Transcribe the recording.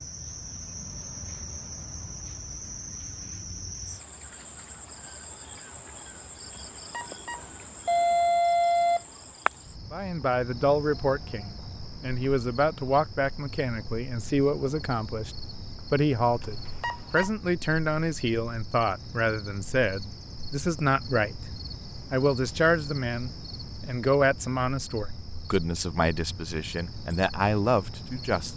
By and by the dull report came, and he was about to walk back mechanically and see what was accomplished, but he halted, presently turned on his heel, and thought, rather than said, "This is not right. I will discharge the men, and go at some honest work." Goodness of my disposition, and that I love to do justice.